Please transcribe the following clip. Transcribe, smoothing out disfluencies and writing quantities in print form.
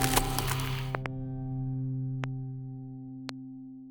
(no speech)